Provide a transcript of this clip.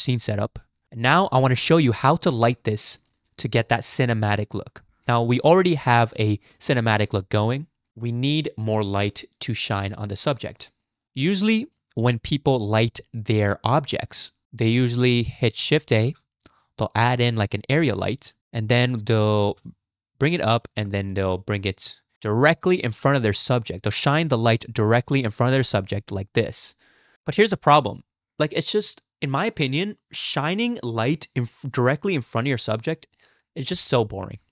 scene setup. Now I want to show you how to light this to get that cinematic look. Now we already have a cinematic look going. We need more light to shine on the subject. Usually when people light their objects, they usually hit Shift-A, they'll add in like an area light, and then they'll bring it up and then they'll bring it directly in front of their subject. They'll shine the light directly in front of their subject like this. But here's the problem. Like, it's just, in my opinion, shining light directly in front of your subject is just so boring.